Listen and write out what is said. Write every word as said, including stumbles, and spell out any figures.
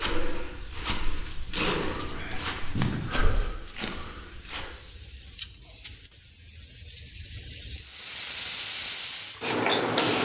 (no speech)